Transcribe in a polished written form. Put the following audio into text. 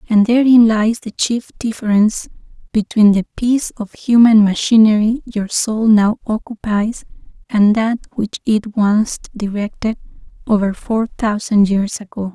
And therein lies the chief difference between the piece of human machinery your soul now occupies and that which it once directed over 4,000 years ago.